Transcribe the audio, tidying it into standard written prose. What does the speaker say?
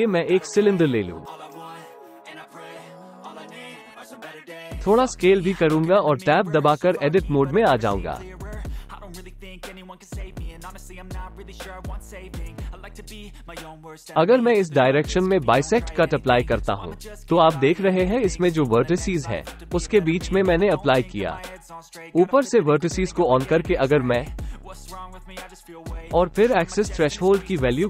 मैं एक सिलेंडर ले लूं। थोड़ा स्केल भी करूंगा और टैब दबाकर एडिट मोड में आ जाऊंगा। अगर मैं इस डायरेक्शन में बाइसेक्ट कट अप्लाई करता हूं, तो आप देख रहे हैं इसमें जो वर्टिसेस है उसके बीच में मैंने अप्लाई किया। ऊपर से वर्टिसेस को ऑन करके अगर मैं और फिर एक्सेस थ्रेशोल्ड की वैल्यू